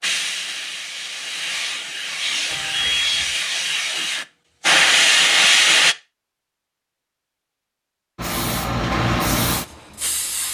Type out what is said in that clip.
(no speech)